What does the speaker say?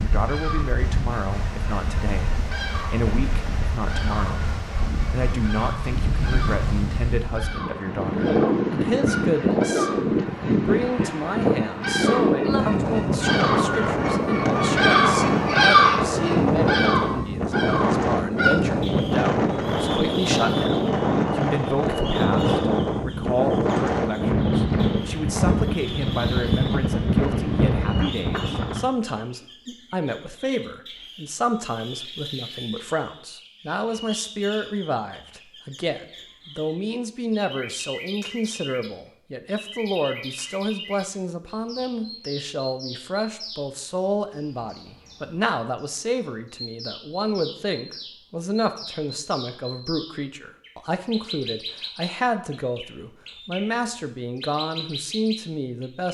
Your daughter will be married tomorrow, if not today. In a week, if not tomorrow. And I do not think you can regret the intended husband of your daughter. His goodness, bringing to my hands so many comfortable scriptures in my stress, never seeing many of the Indians in his barn venturing without, was quickly shut down. He would invoke the past, recall old recollections. She would supplicate him by the remembrance of guilty yet happy days. Sometimes I met with favor, and sometimes with nothing but frowns. Now is my spirit revived, again, though means be never so inconsiderable, yet if the Lord bestow his blessings upon them, they shall refresh both soul and body. But now that was savory to me that one would think was enough to turn the stomach of a brute creature. I concluded I had to go through, my master being gone, who seemed to me the best